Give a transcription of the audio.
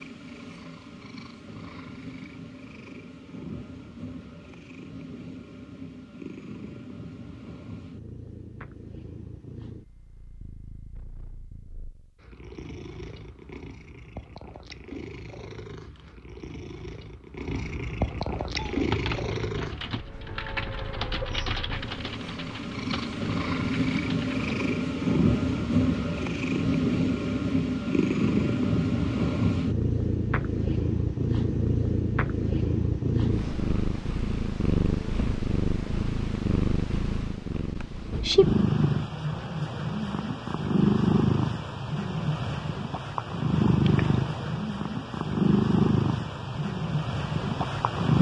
Sheep.